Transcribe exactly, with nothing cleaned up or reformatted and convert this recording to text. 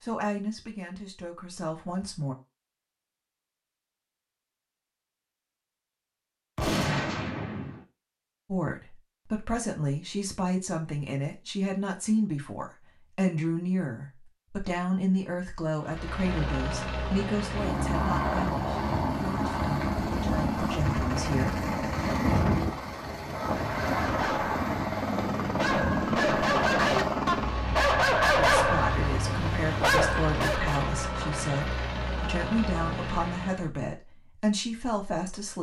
So Agnes began to stroke herself once more. Board. But presently she spied something in it she had not seen before, and drew nearer. But down in the earth glow at the crater base, Nico's lights had not vanished. Nor his friend, the giant projector, was here. What spot it is compared with this gorgeous palace, she said, gently down upon the heather bed, and she fell fast asleep.